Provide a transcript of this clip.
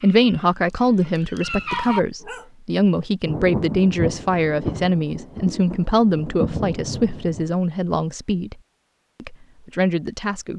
In vain Hawkeye called to him to respect the covers. The young Mohican braved the dangerous fire of his enemies, and soon compelled them to a flight as swift as his own headlong speed, which rendered the task a